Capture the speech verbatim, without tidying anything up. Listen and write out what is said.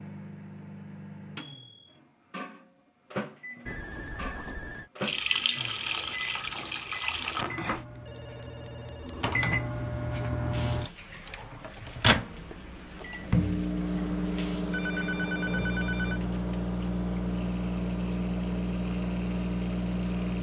(no speech)